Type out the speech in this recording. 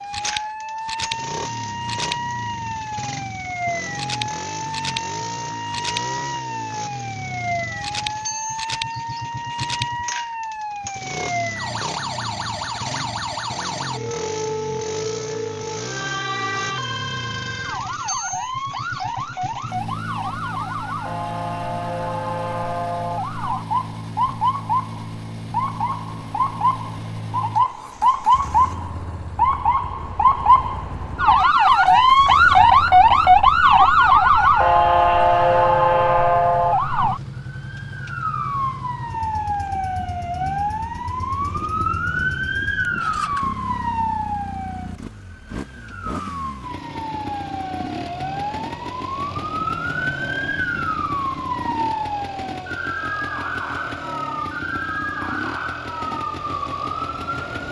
(no speech)